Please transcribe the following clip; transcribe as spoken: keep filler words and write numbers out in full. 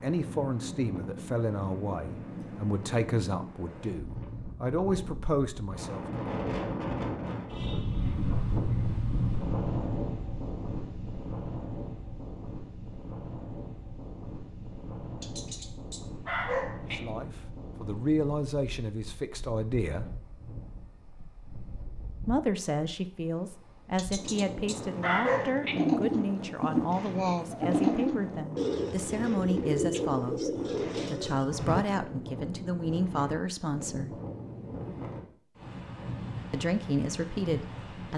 Any foreign steamer that fell in our way and would take us up would do. I'd always proposed to myself. Life, for the realization of his fixed idea. Mother says she feels as if he had pasted laughter and good nature on all the walls as he papered them. The ceremony is as follows. The child is brought out and given to the weaning father or sponsor. The drinking is repeated.